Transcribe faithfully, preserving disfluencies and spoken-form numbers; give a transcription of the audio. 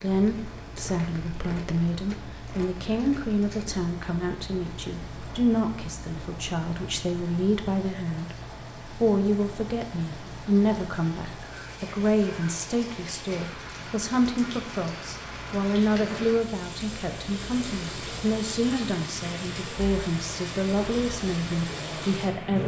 "Then," sadly replied the maiden, "when the king and queen of the town come out to meet you, do not kiss the little child which they will lead by the hand, or you will forget me and never come back." A grave and stately stork was hunting for frogs, while another flew about and kept him company. No sooner done so than before him stood the loveliest maiden he had ever